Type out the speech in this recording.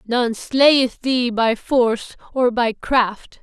None slayeth thee by force or by craft.